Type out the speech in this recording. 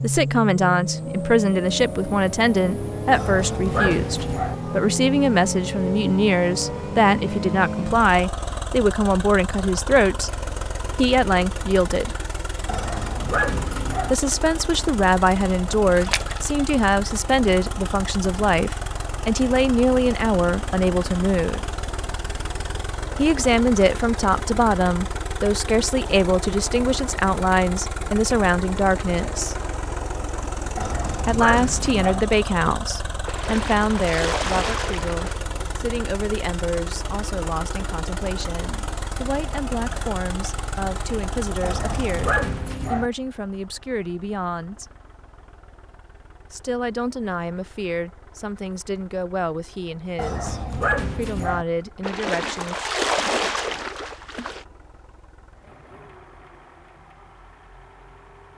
The sick commandant, imprisoned in the ship with one attendant, at first refused, but receiving a message from the mutineers that, if he did not comply, they would come on board and cut his throat, he at length yielded. The suspense which the rabbi had endured seemed to have suspended the functions of life, and he lay nearly an hour unable to move. He examined it from top to bottom, though scarcely able to distinguish its outlines in the surrounding darkness. At last he entered the bakehouse, and found there Robert Kriegel, sitting over the embers, also lost in contemplation. The white and black forms of two inquisitors appeared, emerging from the obscurity beyond. Still, I don't deny I'm afeard some things didn't go well with he and his. Kriegel nodded in the direction.